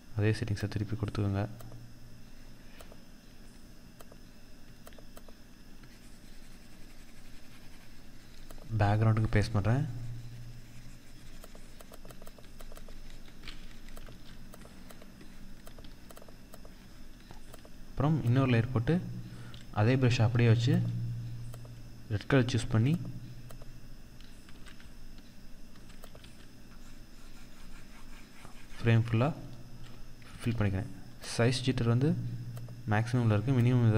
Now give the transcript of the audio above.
அதே செட்டிங்ஸை திருப்பி கொடுத்துக்கோங்க. பேக்ரவுண்டுக்கு பேஸ்ட் பண்ணுறேன். அப்புறம் இன்னொரு லேயர் போட்டு அதே ப்ரஷ் அப்படியே வச்சு ரெட் கலர் சூஸ் பண்ணி ஃப்ரேம் ஃபுல்லாக ஃபில் பண்ணிக்கிறேன். சைஸ் ஜிட்டர் வந்து மேக்ஸிமமில் இருக்குது, மினிமம்